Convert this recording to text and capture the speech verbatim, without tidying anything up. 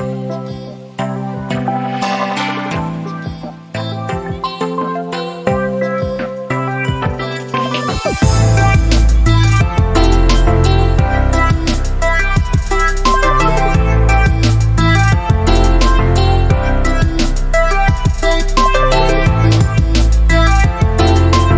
(no speech)